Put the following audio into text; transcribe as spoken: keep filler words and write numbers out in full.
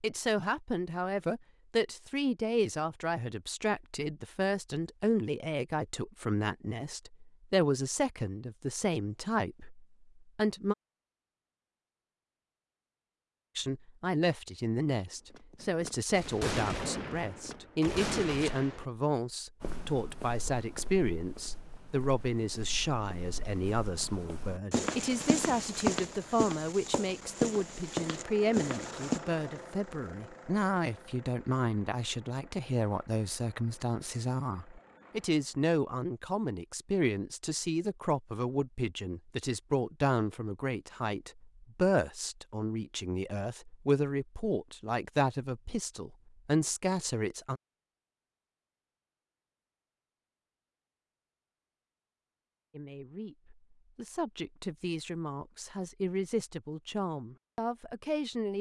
It so happened, however, that three days after I had abstracted the first and only egg I took from that nest, there was a second of the same type, and my I left it in the nest, so as to set all doubts at rest. In Italy and Provence, taught by sad experience, the robin is as shy as any other small bird. It is this attitude of the farmer which makes the wood pigeon preeminently the bird of February. Now, if you don't mind, I should like to hear what those circumstances are. It is no uncommon experience to see the crop of a wood pigeon that is brought down from a great height burst on reaching the earth with a report like that of a pistol, and scatter its un You may reap. The subject of these remarks has irresistible charm. Love occasionally